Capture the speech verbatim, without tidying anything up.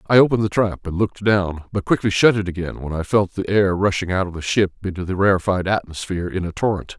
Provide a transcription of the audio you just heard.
I opened the trap and looked down, but quickly shut it again when I felt the air rushing out of the ship into the rarefied atmosphere in a torrent.